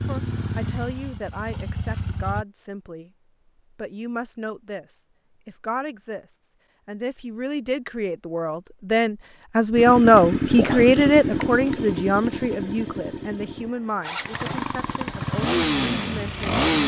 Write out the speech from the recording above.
I tell you that I accept God simply. But you must note this. If God exists, and if he really did create the world, then, as we all know, he created it according to the geometry of Euclid and the human mind, with the conception of only 3 dimensions